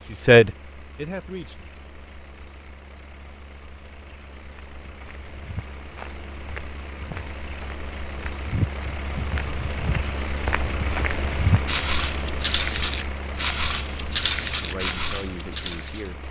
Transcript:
She said, "It hath reached me." Write and tell you that he was here.